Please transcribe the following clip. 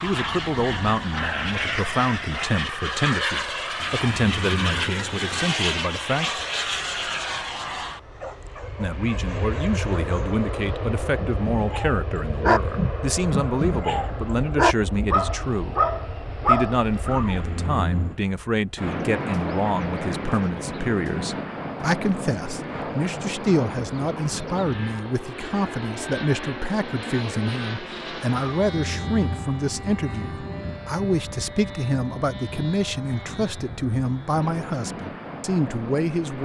He was a crippled old mountain man with a profound contempt for tenderfeet, a contempt that in my case was accentuated by the fact that regions were usually held to indicate a defective moral character in the wearer. This seems unbelievable, but Leonard assures me it is true. He did not inform me at the time, being afraid to get in wrong with his permanent superiors. I confess, Mr. Steele has not inspired me with the confidence that Mr. Packard feels in him, and I rather shrink from this interview. I wish to speak to him about the commission entrusted to him by my husband. Seem to weigh his